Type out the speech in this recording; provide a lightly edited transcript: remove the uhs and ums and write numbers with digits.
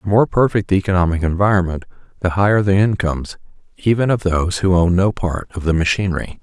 more perfect economic environment, the higher the incomes, even of those who own no part of the machinery.